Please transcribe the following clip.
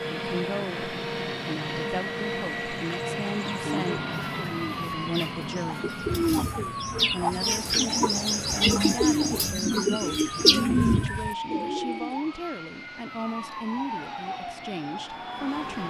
You can go now without your hope and extend your sanity with one of the jury. On another occasion, when Miss Annie Davis was in a situation, she voluntarily and almost immediately exchanged for matrimony.